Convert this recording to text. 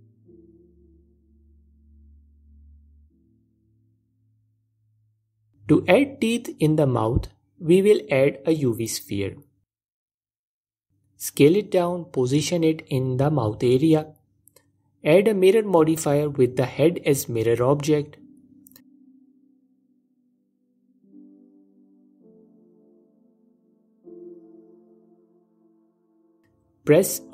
To add teeth in the mouth, we will add a UV sphere. Scale it down, position it in the mouth area. Add a mirror modifier with the head as mirror object. Press